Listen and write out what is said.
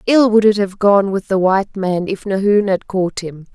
Ill would it have gone with the white man if Nahoon had caught him.